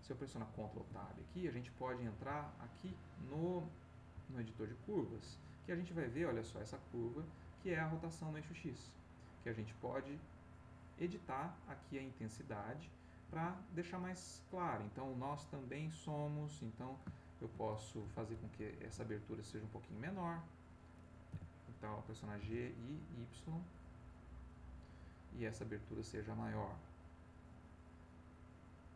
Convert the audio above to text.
Se eu pressionar Ctrl Tab aqui, a gente pode entrar aqui no editor de curvas, que a gente vai ver, olha só, essa curva, que é a rotação no eixo X, que a gente pode editar aqui a intensidade para deixar mais claro. Então, nós também somos, então eu posso fazer com que essa abertura seja um pouquinho menor. Então, eu pressionar G e Y e essa abertura seja maior.